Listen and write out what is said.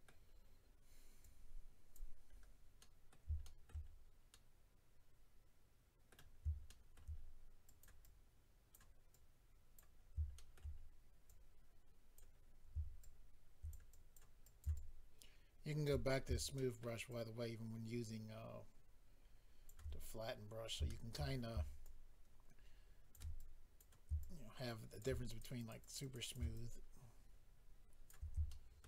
You can go back to the smooth brush, by the way, even when using the flatten brush, so you can kind of have the difference between like super smooth